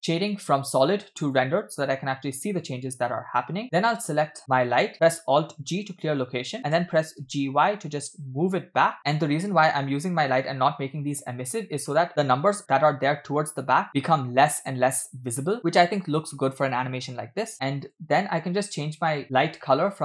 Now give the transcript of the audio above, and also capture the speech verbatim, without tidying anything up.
shading from solid to rendered so that I can actually see the changes that are happening. Then I'll select my light, press Alt G to clear location, and then press G Y to just move it back. And the reason why I'm using my light and not making these emissive is so that the numbers that are there towards the back become less and less visible, which I think looks good for an animation like this. And then I can just change my light color from